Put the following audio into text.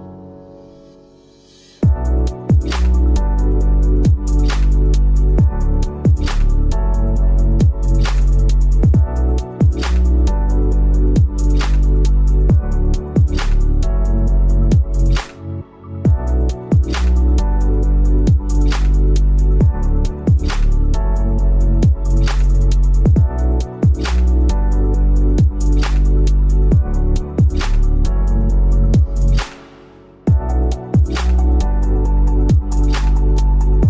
(no speech)